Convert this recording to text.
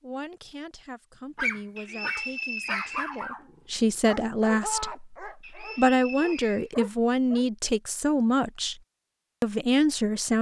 "One can't have company without taking some trouble," she said at last. "But I wonder if one need take so much." The answer sounded